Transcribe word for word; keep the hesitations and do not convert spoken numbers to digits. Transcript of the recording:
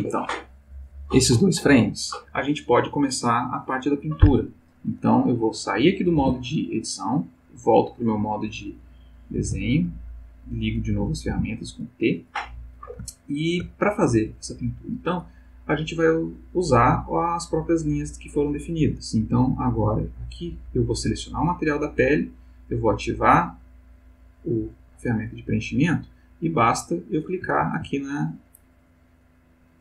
Então, esses dois frames, a gente pode começar a parte da pintura. Então, eu vou sair aqui do modo de edição, volto para o meu modo de desenho, ligo de novo as ferramentas com T, e para fazer essa pintura, então, a gente vai usar as próprias linhas que foram definidas. Então, agora, aqui, eu vou selecionar o material da pele, eu vou ativar o, a ferramenta de preenchimento, e basta eu clicar aqui na